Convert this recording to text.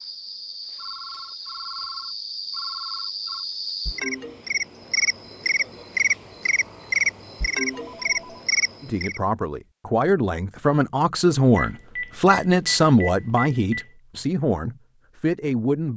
It properly. Required length from an ox's horn. Flatten it somewhat by heat. See horn. Fit a wooden